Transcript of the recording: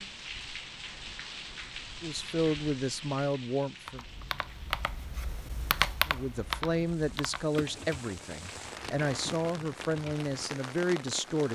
is filled with this mild warmth, with the flame that discolors everything. And I saw her friendliness in a very distorted